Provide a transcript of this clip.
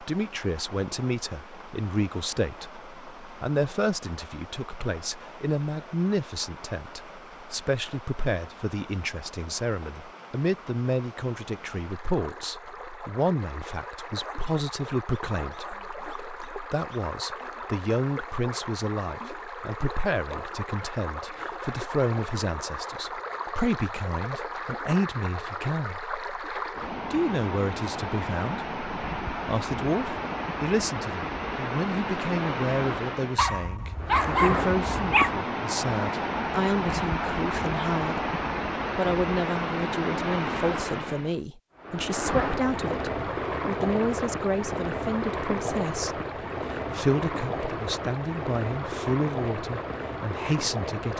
Demetrius went to meet her in regal state, and their first interview took place in a magnificent tent, specially prepared for the interesting ceremony. Amid the many contradictory reports, one main fact was positively proclaimed. That was, the young prince was alive and preparing to contend for the throne of his ancestors. "Pray be kind and aid me if you can." "Do you know where it is to be found?" asked the dwarf. He listened to them, and when he became aware of what they were saying, he grew very thoughtful and sad. "I am but uncouth and hard, but I would never have led you into any falsehood for me." And she swept out of it with the noiseless grace of an offended princess, filled a cup that was standing by him full of water, and hastened to get